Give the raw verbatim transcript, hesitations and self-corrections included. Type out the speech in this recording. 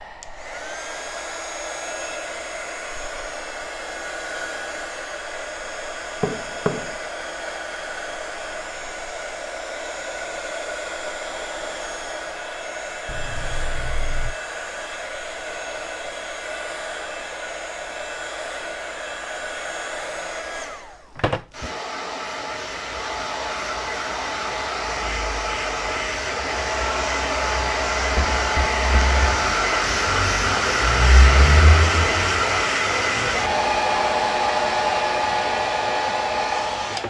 (no speech)